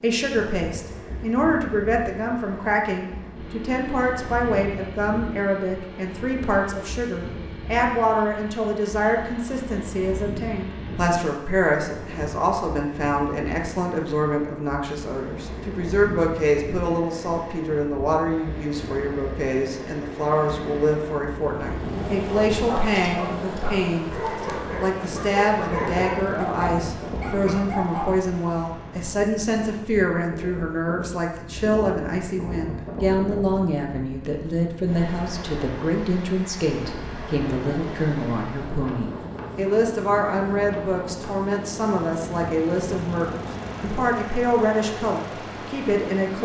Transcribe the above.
A sugar paste. In order to prevent the gum from cracking, to 10 parts by weight of gum arabic and 3 parts of sugar, add water until the desired consistency is obtained. Plaster of Paris has also been found an excellent absorbent of noxious odors. To preserve bouquets, put a little saltpeter in the water you use for your bouquets, and the flowers will live for a fortnight. A glacial pang of pain, like the stab of a dagger of ice frozen from a poison well. A sudden sense of fear ran through her nerves like the chill of an icy wind. Down the long avenue that led from the house to the great entrance gate came the little colonel on her pony. A list of our unread books torments some of us like a list of murders. Impart a pale reddish color. Keep it in a